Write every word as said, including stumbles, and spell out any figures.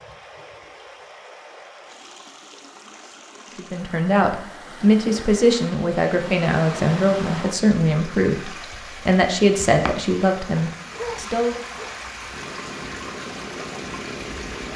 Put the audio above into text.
It had been turned out, Dmitry's position with Agrafena Alexandrovna had certainly improved, and that she had said that she loved him. Still,